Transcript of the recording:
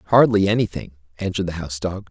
"Hardly anything," answered the house dog.